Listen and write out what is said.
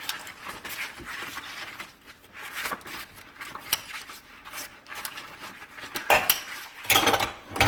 (no speech)